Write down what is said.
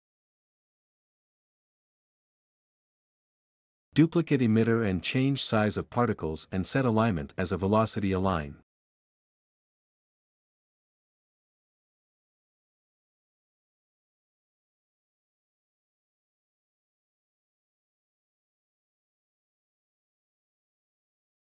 Duplicate emitter and change size of particles and set alignment as a velocity align.